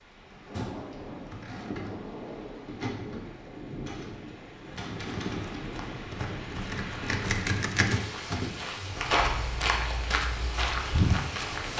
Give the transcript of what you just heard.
(no speech)